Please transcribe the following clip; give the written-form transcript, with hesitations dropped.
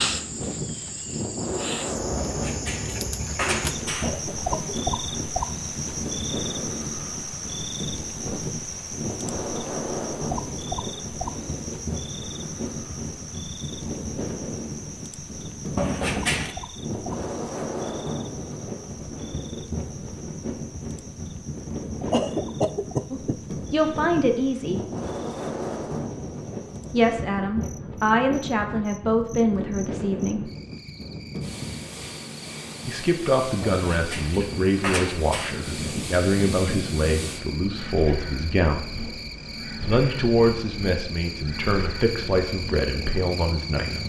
You'll find it easy. Yes, Adam. I and the chaplain have both been with her this evening. He skipped off the gun rest and looked gravely at his watcher, gathering about his legs the loose folds of his gown, lunged towards his messmates and turned a thick slice of bread impaled on his knife.